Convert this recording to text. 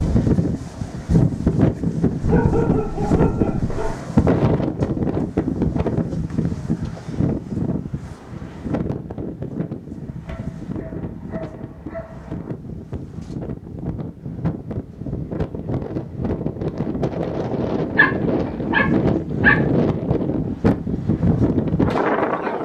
(no speech)